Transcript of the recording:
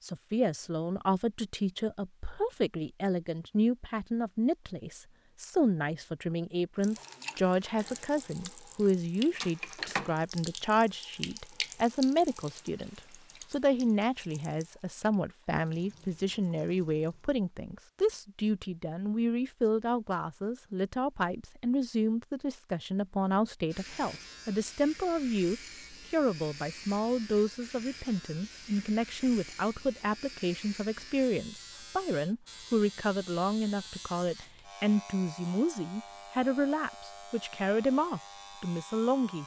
Sophia Sloane offered to teach her a perfectly elegant new pattern of knit lace, so nice for trimming aprons. George has a cousin who is usually described in the charge sheet as a medical student, so that he naturally has a somewhat family, physicianary way of putting things. This duty done, we refilled our glasses, lit our pipes, and resumed the discussion upon our state of health. A distemper of youth, curable by small doses of repentance in connection with outward applications of experience. Byron, who recovered long enough to call it entuzimuzi, had a relapse, which carried him off to Missolonghi,